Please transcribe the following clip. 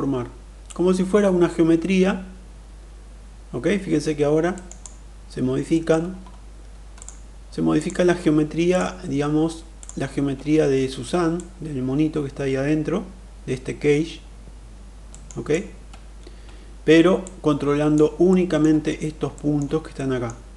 transformar, como si fuera una geometría. Ok, fíjense que ahora se modifica la geometría, digamos, la geometría de Susan, del monito que está ahí adentro, de este cache. Ok, pero controlando únicamente estos puntos que están acá.